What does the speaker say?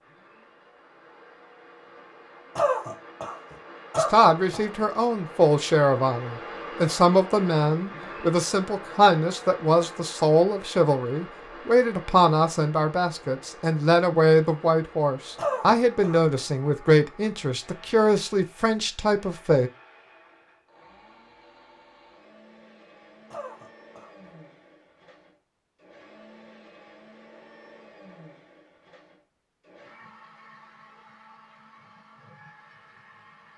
Todd received her own full share of honor, and some of the men, with a simple kindness that was the soul of chivalry, waited upon us and our baskets, and led away the white horse. I had been noticing with great interest the curiously French type of fête.